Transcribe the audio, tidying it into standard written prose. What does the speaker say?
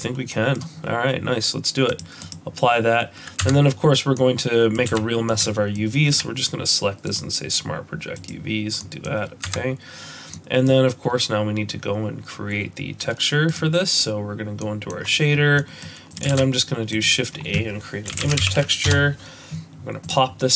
think we can. All right, nice. Let's do it. Apply that. And then, of course, we're going to make a real mess of our UVs. So we're just going to select this and say Smart Project UVs. Do that. Okay. And then, of course, now we need to go and create the texture for this. So we're going to go into our shader, and I'm just going to do Shift-A and create an image texture. I'm going to pop this